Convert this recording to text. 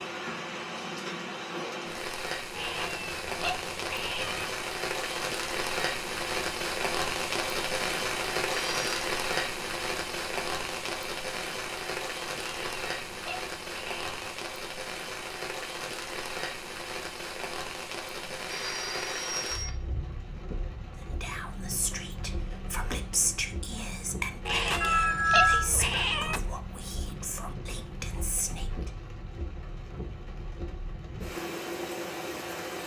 (no speech)